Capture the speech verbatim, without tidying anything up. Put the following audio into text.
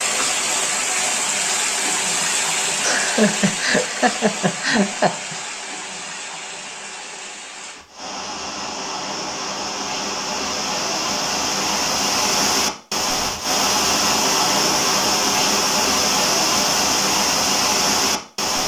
(no speech)